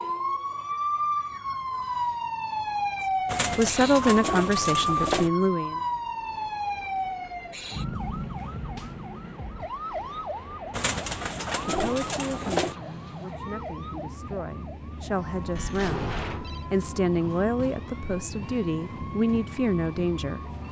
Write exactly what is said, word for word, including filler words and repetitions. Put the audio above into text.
was settled in a conversation between Louis and the poetry of nature, which nothing can destroy, shall hedge us round, and standing loyally at the post of duty, we need fear no danger.